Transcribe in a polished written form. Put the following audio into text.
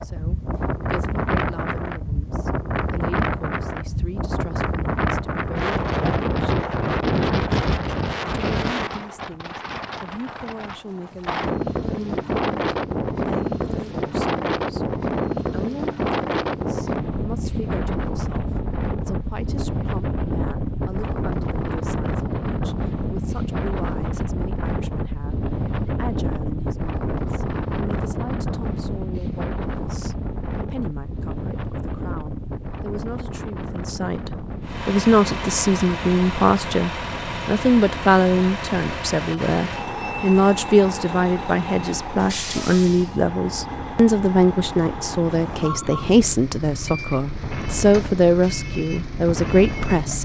So, because of the great love in their wombs, the lady caused these 3 distrustful knights to be buried in the middle of the ship, and said, "To prevent these things, of you 4 I shall make a knight, whom you like, then call your sorrows. The owner of the voice must figure to himself as a whitish plump man, a little under the middle size of age, with such blue eyes as many Irishmen have, and agile in his movements, and with a slight tonsorial baldness. A penny might cover it of the crown. There was not a tree within sight. It was not at this season green pasture, nothing but fallow and turnips everywhere, in large fields divided by hedges splashed to unrelieved levels. When the friends of the vanquished knights saw their case, they hastened to their succour. So for their rescue there was a great press,